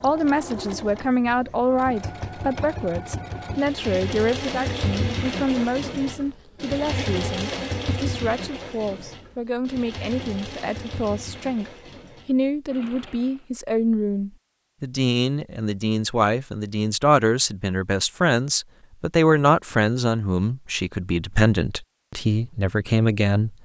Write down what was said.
All the messages were coming out all right, but backwards. Naturally the reproduction went from the most recent to the less recent. If these wretched dwarfs were going to make anything to add to Thor's strength, he knew that it would be his own ruin. The Dean and the Dean's wife and the Dean's daughters had been her best friends, but they were not friends on whom she could be dependent. He never came again,